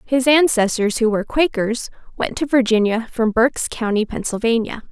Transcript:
His ancestors, who were Quakers, went to Virginia from Berks County, Pennsylvania.